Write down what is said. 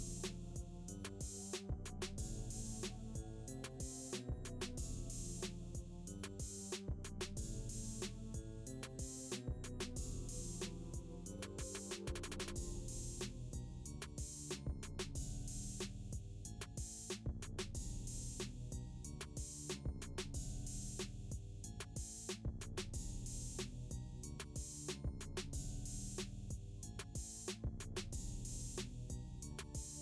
(no speech)